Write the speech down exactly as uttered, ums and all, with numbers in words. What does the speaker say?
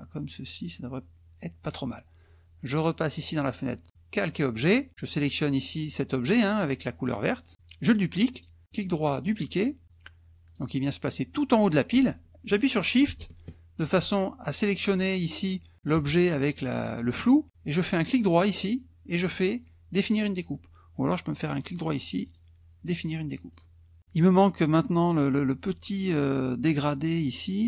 comme ceci, ça devrait être pas trop mal. Je repasse ici dans la fenêtre calque et objet, je sélectionne ici cet objet hein, avec la couleur verte, je le duplique, clic droit, dupliquer, donc il vient se placer tout en haut de la pile, j'appuie sur Shift de façon à sélectionner ici l'objet avec la, le flou, et je fais un clic droit ici, et je fais définir une découpe. Ou alors je peux me faire un clic droit ici, définir une découpe. Il me manque maintenant le, le, le petit euh, dégradé ici,